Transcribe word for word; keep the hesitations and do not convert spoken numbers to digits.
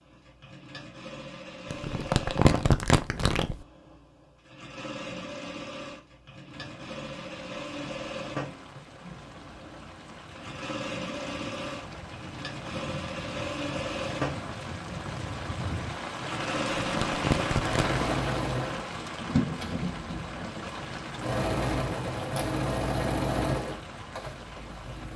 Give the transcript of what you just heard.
(no speech)